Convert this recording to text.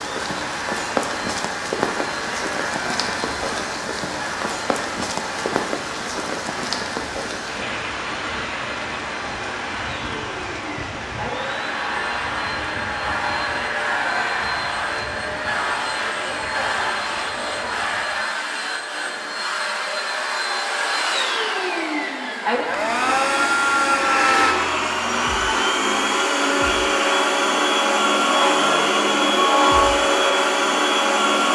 (no speech)